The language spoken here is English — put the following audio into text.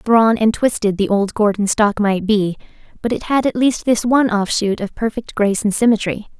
brawn and twisted the old Gordon stock might be, but it had at least this one offshoot of perfect grace and symmetry.